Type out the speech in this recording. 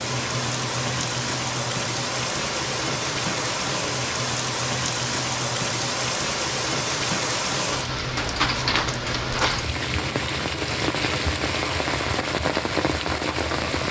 (no speech)